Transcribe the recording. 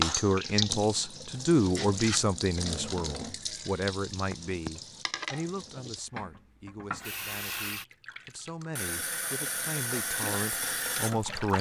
to her impulse to do or be something in this world, whatever it might be, and he looked on the smart, egoistic vanity of so many with a kindly, tolerant, almost parental